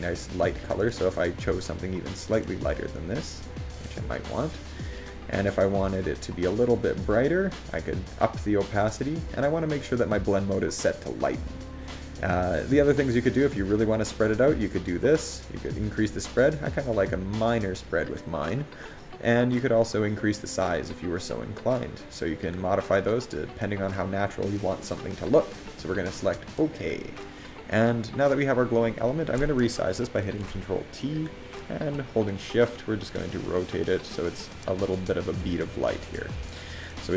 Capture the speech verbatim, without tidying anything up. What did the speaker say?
nice light color. So if I chose something even slightly lighter than this, which I might want, and if I wanted it to be a little bit brighter, I could up the opacity, and I want to make sure that my blend mode is set to lighten. Uh, the other things you could do if you really want to spread it out, you could do this. You could increase the spread. I kind of like a minor spread with mine. And you could also increase the size if you were so inclined. So you can modify those depending on how natural you want something to look. So we're going to select OK. And now that we have our glowing element, I'm going to resize this by hitting Control T and holding Shift. We're just going to rotate it so it's a little bit of a bead of light here.